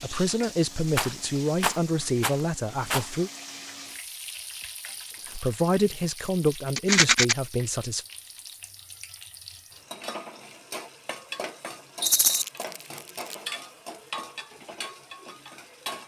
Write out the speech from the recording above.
A prisoner is permitted to write and receive a letter after 3, provided his conduct and industry have been satisfied.